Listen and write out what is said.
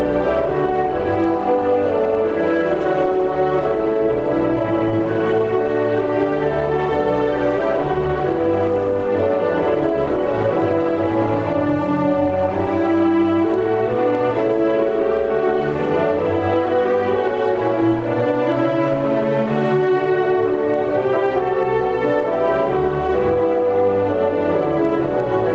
(no speech)